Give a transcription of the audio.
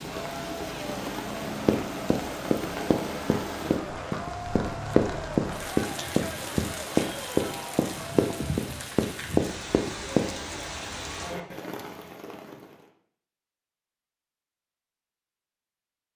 (no speech)